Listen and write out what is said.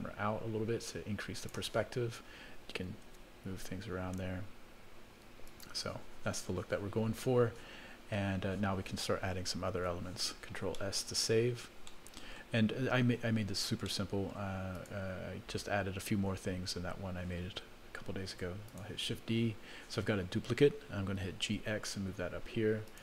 out a little bit to increase the perspective. You can move things around there. So that's the look that we're going for. And now we can start adding some other elements. Control S to save. And I made this super simple. I just added a few more things in that one I made it a couple days ago. I'll hit Shift D. So I've got a duplicate. I'm going to hit GX and move that up here.